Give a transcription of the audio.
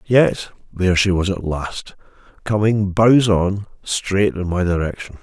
Yet there she was at last, coming bows on, straight in my direction.